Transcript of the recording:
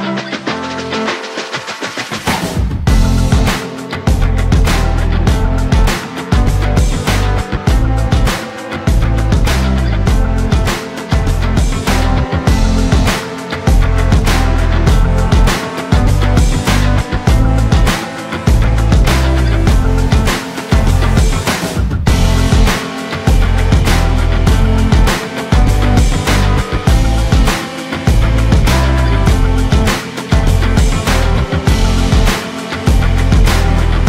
(no speech)